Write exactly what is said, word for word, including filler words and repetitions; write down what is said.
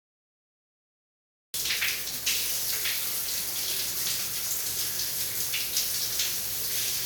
(no speech)